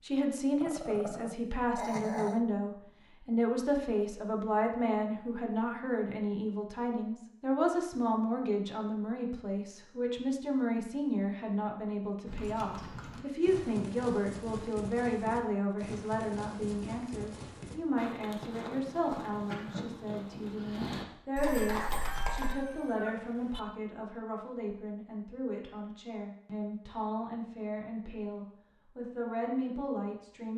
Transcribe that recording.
She had seen his face as he passed under her window, and it was the face of a blithe man who had not heard any evil tidings. There was a small mortgage on the Murray place, which Mr. Murray Sr. had not been able to pay off. If you think Gilbert will feel very badly over his letter not being answered, you might answer it yourself, Alma, she said teasingly. There it is. She took the letter from the pocket of her ruffled apron and threw it on a chair. Him, tall and fair and pale, with the red maple light streaming